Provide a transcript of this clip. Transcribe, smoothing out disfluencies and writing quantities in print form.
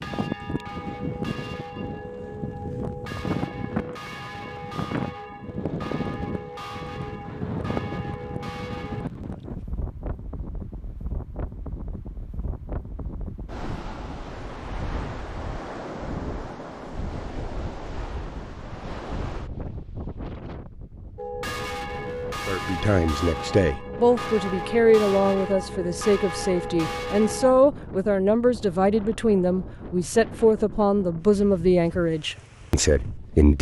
Times next day. Both were to be carried along with us for the sake of safety, and so, with our numbers divided between them, we set forth upon the bosom of the anchorage. He said, "Indeed."